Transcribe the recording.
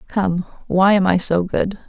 Come, why am I so good?